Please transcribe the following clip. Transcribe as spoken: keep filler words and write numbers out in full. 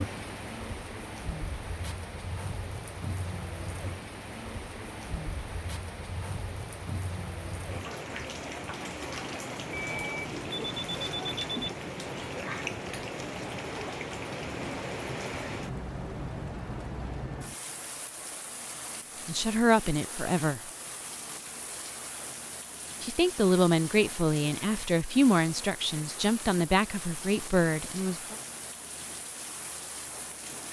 And shut her up in it forever. She thanked the little men gratefully, and after a few more instructions, jumped on the back of her great bird and was